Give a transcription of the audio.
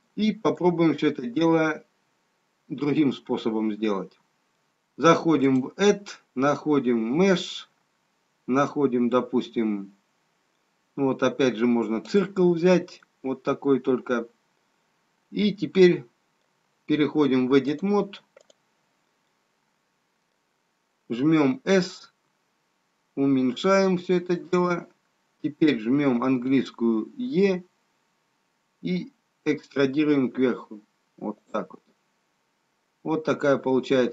И попробуем все это дело другим способом сделать. Заходим в Add, находим Mesh, находим, допустим, ну вот опять же можно Circle взять, вот такой только. И теперь переходим в Edit Mode, жмем S, уменьшаем все это дело. Теперь жмем английскую E и экстрадируем кверху. Вот так вот. Вот такая получается